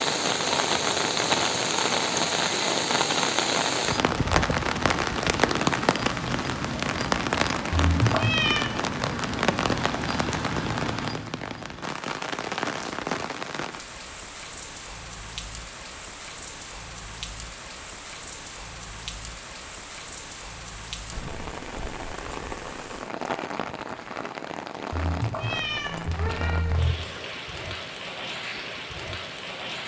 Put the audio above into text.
(no speech)